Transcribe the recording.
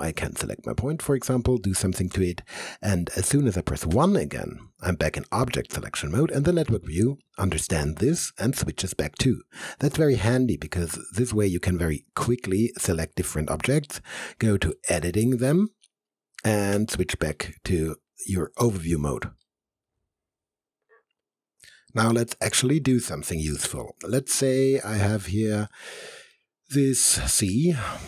I can select my point, for example, do something to it, and as soon as I press 1 again, I'm back in object selection mode, and the network view understands this and switches back too. That's very handy because this way you can very quickly select different objects, go to editing them, and switch back to your overview mode. Now let's actually do something useful. Let's say I have here this C,